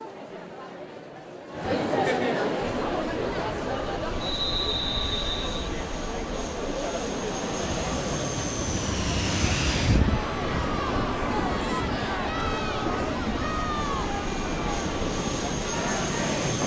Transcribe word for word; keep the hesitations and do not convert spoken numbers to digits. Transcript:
(no speech)